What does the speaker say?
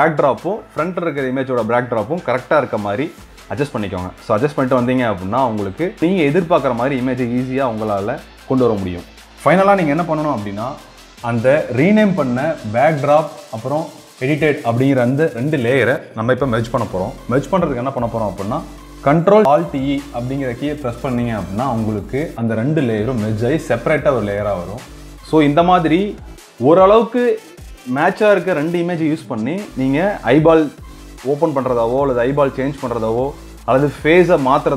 பேக்ட்ராப்பும் front இருக்கிற இமேஜோட பேக்ட்ராப்பும் கரெக்டாக இருக்க மாதிரி அட்ஜஸ்ட் பண்ணிக்கோங்க. ஸோ அட்ஜஸ்ட் பண்ணிட்டு வந்தீங்க அப்படின்னா உங்களுக்கு நீங்கள் எதிர்பார்க்குற மாதிரி இமேஜை ஈஸியாக உங்களால் கொண்டு வர முடியும். ஃபைனலாக நீங்கள் என்ன பண்ணணும் அப்படின்னா அந்த ரீநேம் பண்ண பேக்ட்ராப் அப்புறம் எடிட்டட் அப்படிங்கிற அந்த 2 லேயரை நம்ம இப்போ மெர்ஜ் பண்ண போகிறோம். மெர்ஜ் பண்ணுறதுக்கு என்ன பண்ண போகிறோம் அப்படின்னா Ctrl-Alt-E அப்படிங்கிற கீயை ப்ரெஸ் பண்ணிங்க அப்படின்னா உங்களுக்கு அந்த 2 லேயரும் மெர்ஜ் ஆகி செப்பரேட்டாக ஒரு லேயராக வரும். ஸோ இந்த மாதிரி ஓரளவுக்கு மேட்சாக இருக்க 2 இமேஜை யூஸ் பண்ணி நீங்கள் ஐபால் ஓப்பன் பண்ணுறதாவோ அல்லது ஐபால் சேஞ்ச் பண்ணுறதாவோ அல்லது ஃபேஸை மாற்றுறதாவோ